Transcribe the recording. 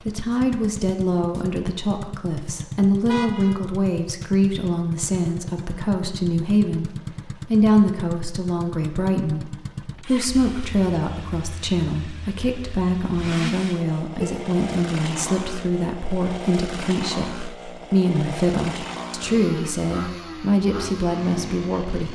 The tide was dead low under the chalk cliffs, and the little wrinkled waves grieved along the sands up the coast to New Haven, and down the coast along Great Brighton, whose smoke trailed out across the channel. I kicked back on our gunwale as it blinked under and slipped through that port into the Fleet ship, me and my fiddle. "It's true," he said. "My gypsy blood must be war pretty